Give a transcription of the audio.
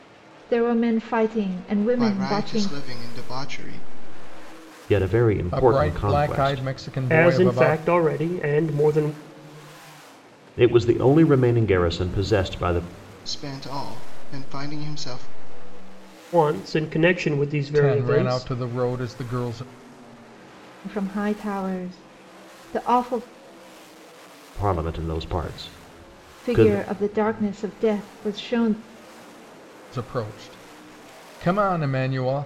There were men fighting and women watching. Living in debauchery. Yet a very important conquest. A bright, black-eyed Mexican boy as in fact already, and more than... It was the only remaining garrison possessed by the... Spent all, and finding himself... Once, in connection with these very events... ran out to the road as the girls... From high towers, the awful... Parliament in those parts. Figure of the darkness of death was shown... Approached. Come on, Emmanuel.